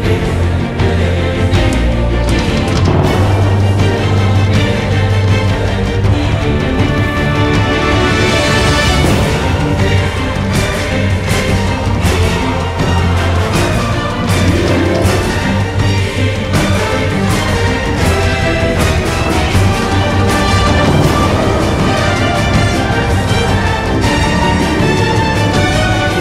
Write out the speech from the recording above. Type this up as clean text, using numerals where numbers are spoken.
(no speech)